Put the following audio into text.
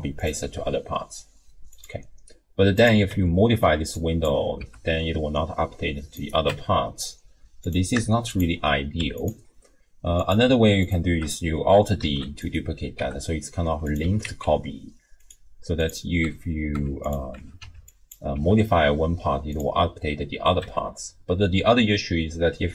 be pasted to other parts. Okay, but then if you modify this window, then it will not update to the other parts. So this is not really ideal. Another way you can do is you Alt-D to duplicate that, so it's kind of a linked copy, so that if you modify one part, it will update the other parts. But the other issue is that if